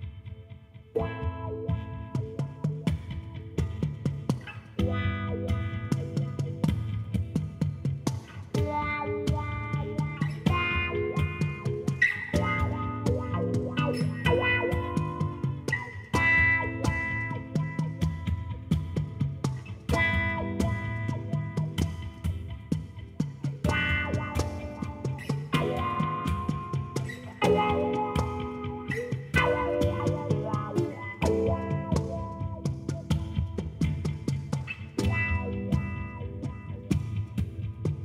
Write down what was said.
(no speech)